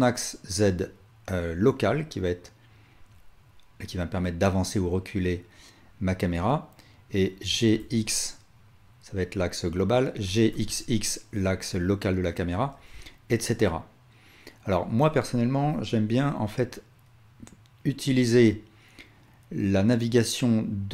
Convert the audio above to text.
axe Z local qui va me permettre d'avancer ou reculer ma caméra, et GX ça va être l'axe global, GXX l'axe local de la caméra, etc. Alors moi personnellement j'aime bien en fait utiliser la navigation